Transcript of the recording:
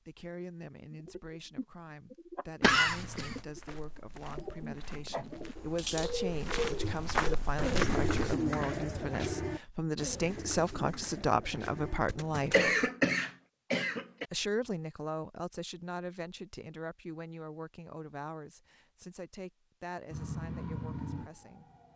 They carry in them an inspiration of crime that in one instinct does the work of long premeditation. It was that change which comes from the final departure of moral youthfulness, from the distinct self-conscious adoption of a part in life. Assuredly, Niccolo, else I should not have ventured to interrupt you when you are working out of hours, since I take that as a sign that your work is pressing.